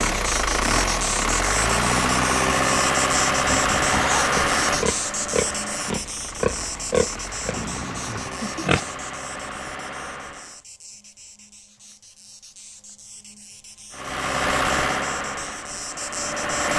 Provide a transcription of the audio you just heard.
(no speech)